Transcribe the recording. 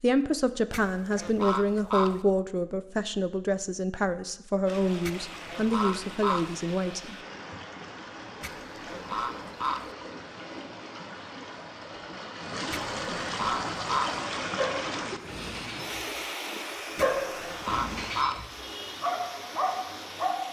The Empress of Japan has been ordering a whole wardrobe of fashionable dresses in Paris for her own use and the use of her ladies-in-waiting.